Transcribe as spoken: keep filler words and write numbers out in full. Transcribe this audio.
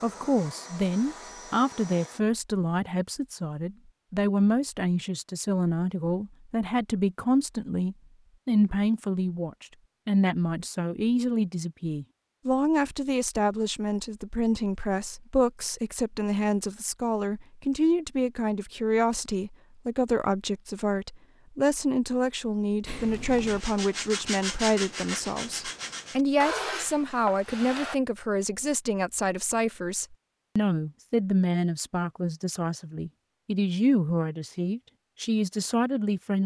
Of course, then, after their first delight had subsided, they were most anxious to sell an article that had to be constantly and painfully watched, and that might so easily disappear. Long after the establishment of the printing press, books, except in the hands of the scholar, continued to be a kind of curiosity, like other objects of art, less an intellectual need than a treasure upon which rich men prided themselves. And yet, somehow, I could never think of her as existing outside of ciphers. No, said the man of sparklers decisively. It is you who are deceived. She is decidedly friendly